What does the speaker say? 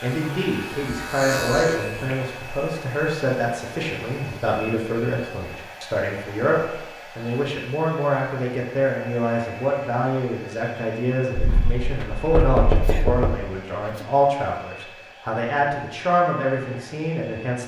And indeed, Katie's client alike, when the plan was proposed to her, said that sufficiently without need of further explanation. Starting for Europe, and they wish it more and more after they get there and realize of what value exact ideas and information and the full knowledge of the foreign language are to all travelers, how they add to the charm of everything seen and enhance